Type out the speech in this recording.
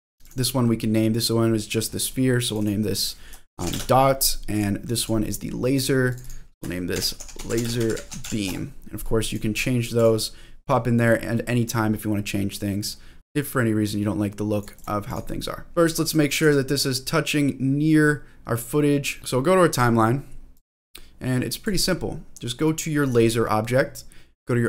This one we can name, this one is just the sphere, so we'll name this dot, and this one is the laser. We'll name this laser beam. And of course you can change those, pop in there at any time if you want to change things, if for any reason you don't like the look of how things are. First, let's make sure that this is touching near our footage. So we'll go to our timeline, and it's pretty simple. Just go to your laser object, go to your